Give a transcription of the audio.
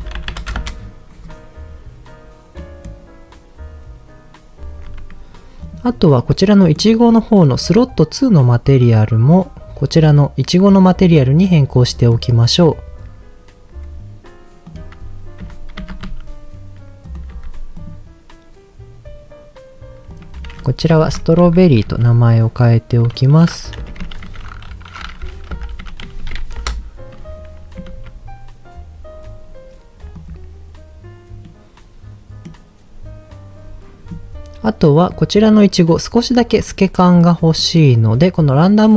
あとはこちらの15の方のスロット2のマテリアルもこちらの15のマテリアルに変更しておきましょう。こちらはストロベリーと名前を変えておきます。あとはこちらのイチゴ少しだけ透け感が欲しいので、このランダム